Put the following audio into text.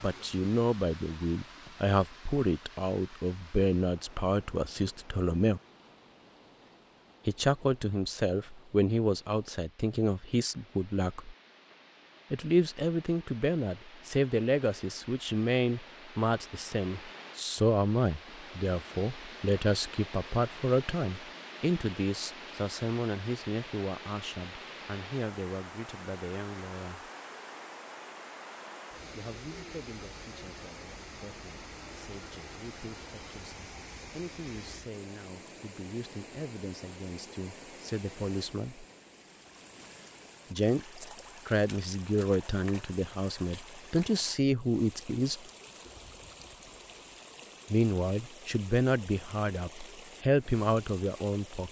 But you know, by the way, I have pulled it out of Bernard's power to assist Tolomeo." He chuckled to himself when he was outside thinking of his good luck. "It leaves everything to Bernard, save the legacies, which remain much the same. So am I. Therefore, let us keep apart for a time." Into this, Sir Simon and his nephew were ushered, and here they were greeted by the young lawyer. "You have visited in their kitchen, Berkeley," said Jane, weeping copiously. "Anything you say now could be used in evidence against you," said the policeman. "Jane," cried Mrs. Gilroy, turning to the housemaid, "don't you see who it is?" Meanwhile, should Bernard be hard up, help him out of your own pocket.